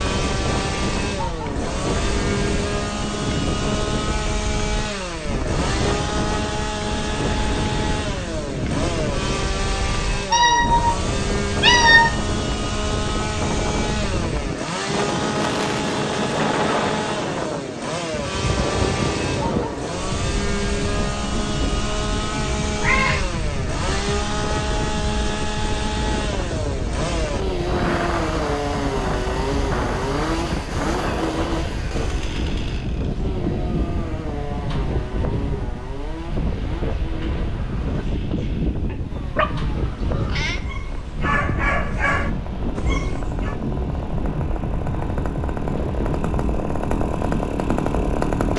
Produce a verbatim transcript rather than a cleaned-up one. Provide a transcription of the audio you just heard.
(no speech)